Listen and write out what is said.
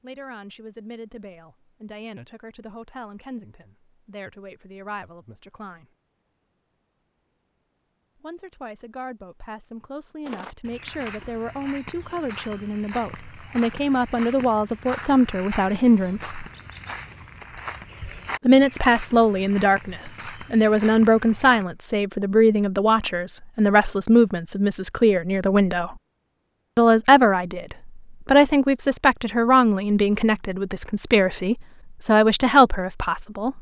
Later on she was admitted to bail, and Diana took her to the hotel in Kensington, there to wait for the arrival of Mr. Clyne. Once or twice a guard boat passed them closely enough to make sure that there were only 2 colored children in the boat, and they came up under the walls of Fort Sumter without a hindrance. The minutes passed slowly in the darkness, and there was an unbroken silence save for the breathing of the watchers and the restless movements of Mrs. Clear near the window. Little as ever I did, but I think we've suspected her wrongly in being connected with this conspiracy, so I wish to help her if possible,